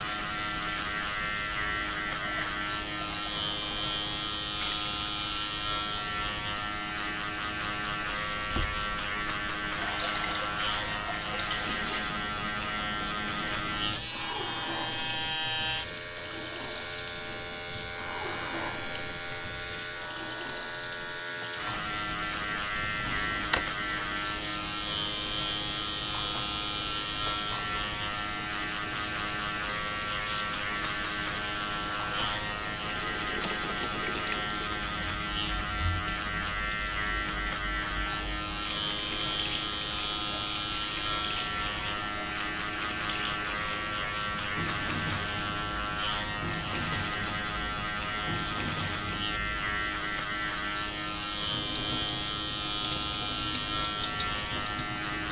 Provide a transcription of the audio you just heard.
(no speech)